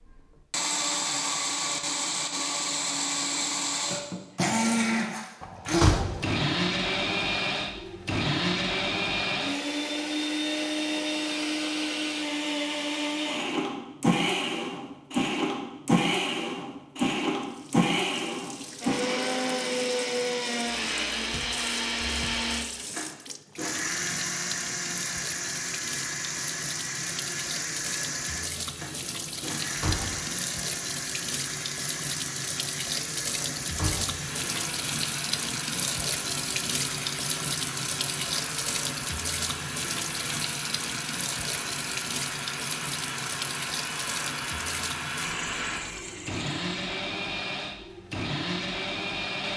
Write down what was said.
(no speech)